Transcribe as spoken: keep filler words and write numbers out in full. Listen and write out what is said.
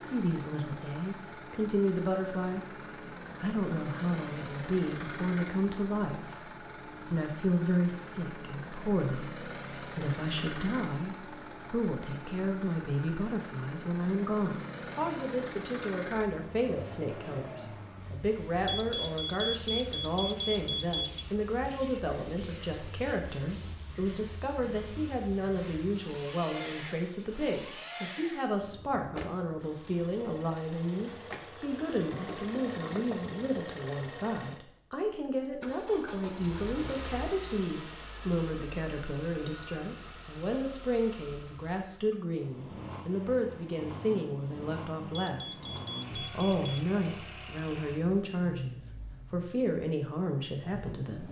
"See these little eggs," continued the butterfly. "I don't know how long it will be before they come to life, and I feel very sick and poorly, and if I should die, who will take care of my baby butterflies when I am gone?" Hogs of this particular kind are famous snake killers. A big rattler or a garter snake is all the same to them. In the gradual development of Jeff's character, it was discovered that he had none of the usual well-known traits of the pig. If he have a spark of honorable feeling alive in me, be good enough to move your leaves a little to one side. "I can get at nothing quite easily but cabbage leaves," murmured the caterpillar in distress. And when the spring came, the grass stood green, and the birds began singing where they left off last. All night round her young charges, for fear any harm should happen to them.